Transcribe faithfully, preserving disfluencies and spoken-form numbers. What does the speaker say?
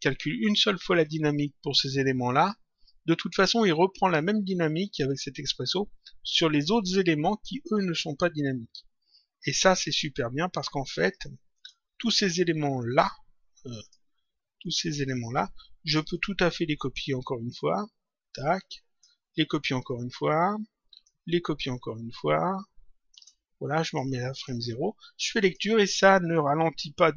calcule une seule fois la dynamique pour ces éléments-là, de toute façon, il reprend la même dynamique avec cet expresso sur les autres éléments qui, eux, ne sont pas dynamiques. Et ça, c'est super bien parce qu'en fait, tous ces éléments-là, euh, tous ces éléments-là, je peux tout à fait les copier encore une fois. Tac. Les copier encore une fois. Les copier encore une fois. Voilà, je me remets à frame zéro. Je fais lecture et ça ne ralentit pas